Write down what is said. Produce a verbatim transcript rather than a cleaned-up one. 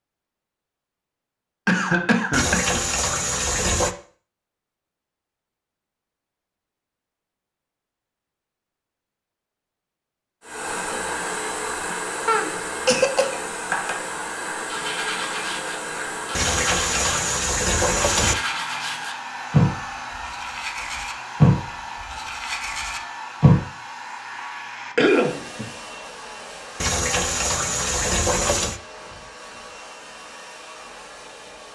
(no speech)